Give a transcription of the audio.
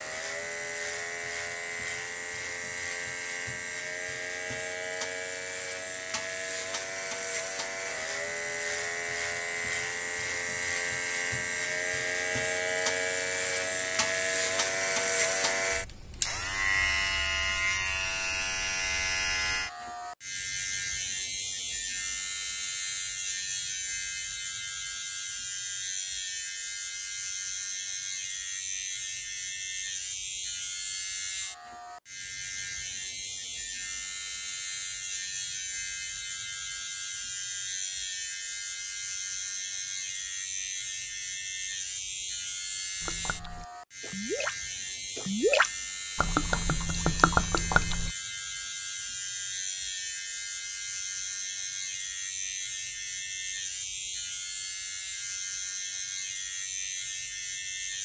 (no speech)